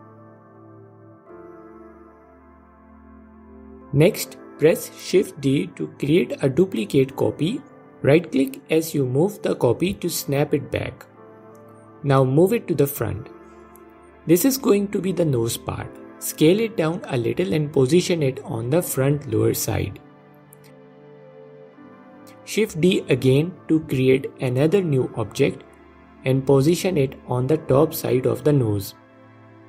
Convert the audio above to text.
Next, press Shift D to create a duplicate copy. Right-click as you move the copy to snap it back. Now move it to the front. This is going to be the nose part. Scale it down a little and position it on the front lower side. Shift D again to create another new object and position it on the top side of the nose.